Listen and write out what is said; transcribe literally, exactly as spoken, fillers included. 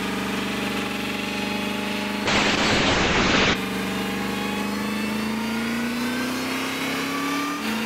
(no speech)